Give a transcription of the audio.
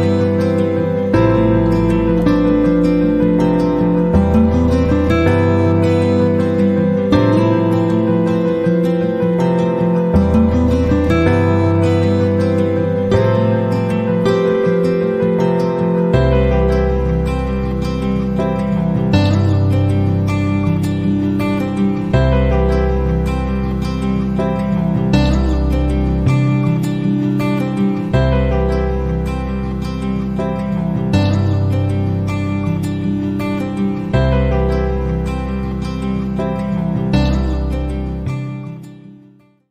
(no speech)